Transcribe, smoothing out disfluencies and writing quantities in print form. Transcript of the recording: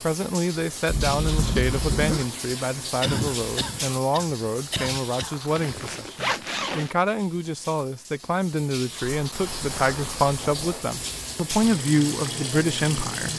Presently they sat down in the shade of a banyan tree by the side of a road, and along the road came a Raja's wedding procession. When Kara and Guja saw this, they climbed into the tree and took the tiger's pawn shop with them. From the point of view of the British Empire,